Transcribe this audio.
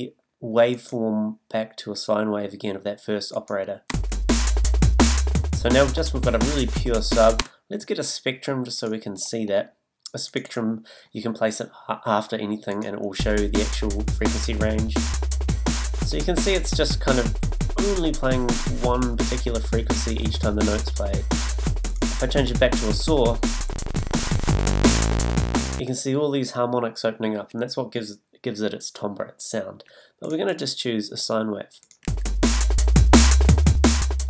waveform back to a sine wave again of that first operator. So now we've got a really pure sub. Let's get a spectrum just so we can see that. A spectrum, you can place it after anything and it will show the actual frequency range. So you can see it's just kind of only playing one particular frequency each time the note's played. If I change it back to a saw, you can see all these harmonics opening up, and that's what gives it its timbre, its sound. But we're going to just choose a sine wave.